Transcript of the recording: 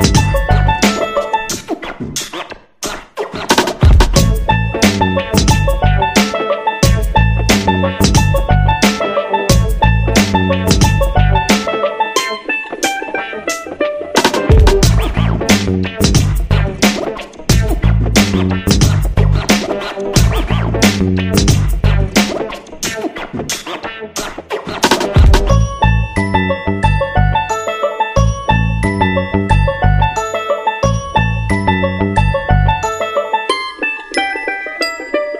(no speech)